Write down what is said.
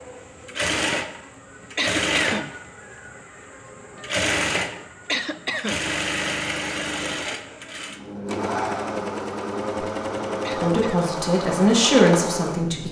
Deposited as an assurance of something to be